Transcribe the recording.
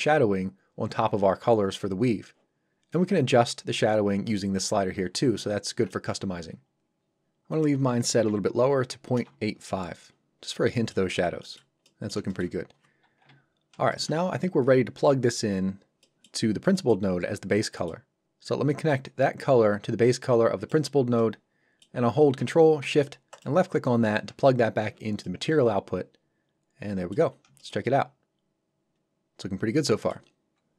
shadowing on top of our colors for the weave. And we can adjust the shadowing using this slider here too, so that's good for customizing. I want to leave mine set a little bit lower to 0.85, just for a hint of those shadows. That's looking pretty good. Alright, so now I think we're ready to plug this in to the principled node as the base color. So let me connect that color to the base color of the principled node, and I'll hold Control, Shift, and left click on that to plug that back into the material output. And there we go. Let's check it out. It's looking pretty good so far.